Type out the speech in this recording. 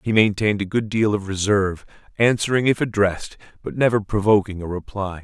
He maintained a good deal of reserve, answering if addressed, but never provoking a reply.